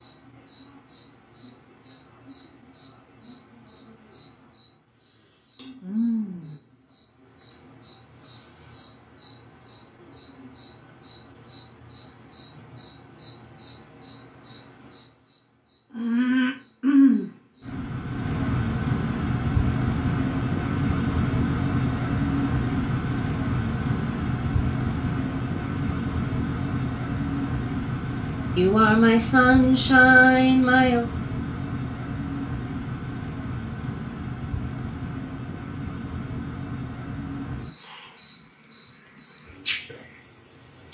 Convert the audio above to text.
Mm. You are my sunshine, my...